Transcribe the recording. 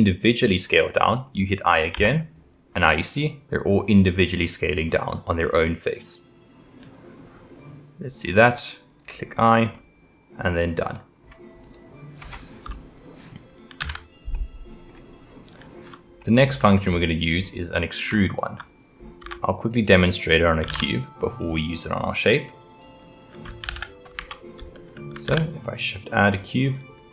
individually scale down, you hit I again, and now you see they're all individually scaling down on their own face. Let's see that, click I, and then done. The next function we're going to use is an extrude one. I'll quickly demonstrate it on a cube before we use it on our shape. So if I shift add a cube,